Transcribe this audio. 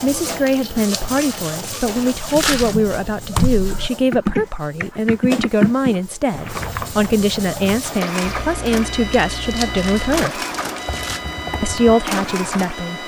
Mrs. Gray had planned a party for us, but when we told her what we were about to do, she gave up her party and agreed to go to mine instead, on condition that Anne's family plus Anne's 2 guests should have dinner with her. Rusty old Hatchet is nothing,